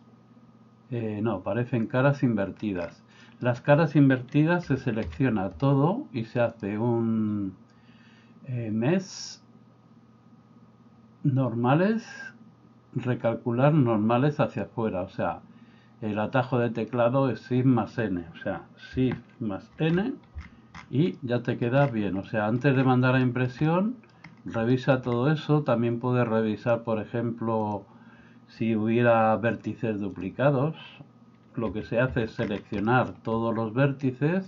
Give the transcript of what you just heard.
No, parecen caras invertidas. Las caras invertidas se selecciona todo y se hace un mes normales, recalcular normales hacia afuera, o sea, el atajo de teclado es Shift más N, o sea, Shift más N y ya te queda bien. O sea, antes de mandar a impresión, revisa todo eso. También puedes revisar, por ejemplo, si hubiera vértices duplicados. Lo que se hace es seleccionar todos los vértices